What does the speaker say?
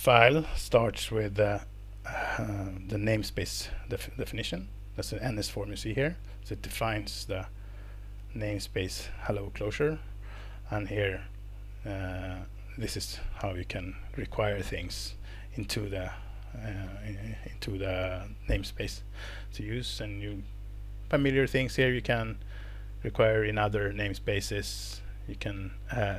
file starts with the namespace definition. That's the NS form you see here. So it defines the namespace hello closure, and here this is how you can require things into the namespace to use. And you familiar things here you can require in other namespaces. You can